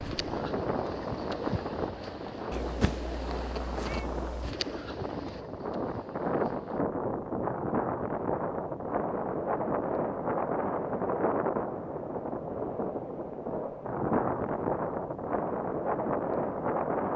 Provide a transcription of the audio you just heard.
(no speech)